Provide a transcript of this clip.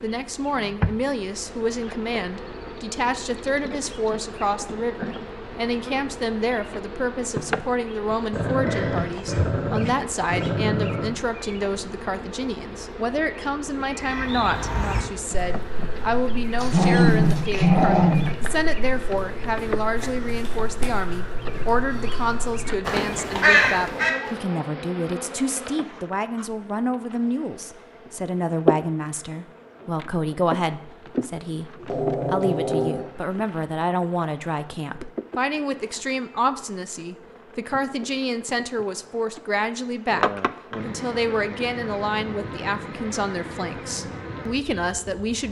The next morning, Emilius, who was in command, detached a third of his force across the river, and encamped them there for the purpose of supporting the Roman foraging parties on that side and of interrupting those of the Carthaginians. "Whether it comes in my time or not," Inoxius said, "I will be no sharer in the fate of Carthage." The Senate, therefore, having largely reinforced the army, ordered the consuls to advance and give battle. "We can never do it. It's too steep. The wagons will run over the mules," said another wagon master. "Well, Cody, go ahead," said he. "I'll leave it to you, but remember that I don't want a dry camp." Fighting with extreme obstinacy, the Carthaginian center was forced gradually back until they were again in a line with the Africans on their flanks. "Weaken us that we should